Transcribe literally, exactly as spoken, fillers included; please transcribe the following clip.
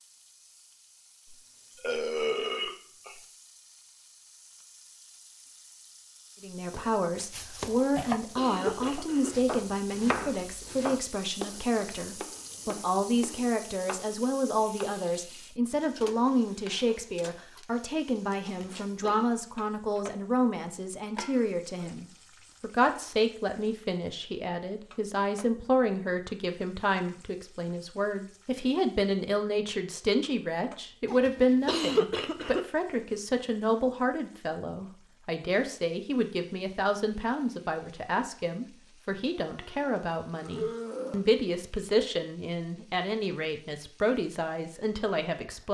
Uh... Their powers were and are often mistaken by many critics for the expression of character. But all these characters, as well as all the others, instead of belonging to Shakespeare, are taken by him from dramas, chronicles, and romances anterior to him. For God's sake, let me finish, he added, his eyes imploring her to give him time to explain his words. If he had been an ill-natured, stingy wretch, it would have been nothing. But Frederick is such a noble-hearted fellow. I dare say he would give me a thousand pounds if I were to ask him, for he don't care about money. Invidious position in, at any rate, Miss Brodie's eyes, until I have explained.